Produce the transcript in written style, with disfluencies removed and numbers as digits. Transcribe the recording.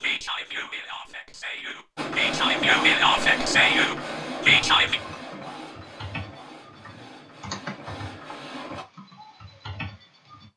HIV will affect you. HIV will affect you. HIV.